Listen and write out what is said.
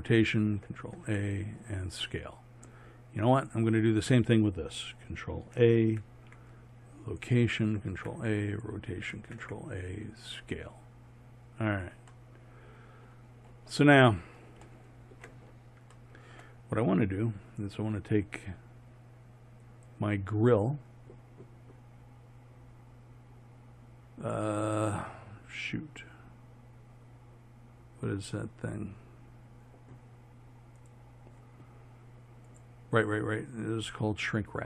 rotation, Control A, and scale. You know what? I'm going to do the same thing with this. Control A, location, Control A, rotation, Control A, scale. All right. So now, what I want to do is I want to take my grill. Shoot. What is that thing? Right. It is called shrink wrap.